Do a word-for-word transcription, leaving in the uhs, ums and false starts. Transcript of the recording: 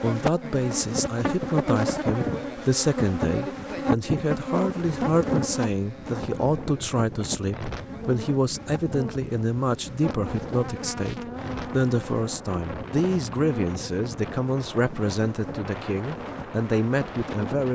On that basis I hypnotized him the second day, and he had hardly heard me saying that he ought to try to sleep, when he was evidently in a much deeper hypnotic state than the first time. These grievances the Commons represented to the King, and they met with a very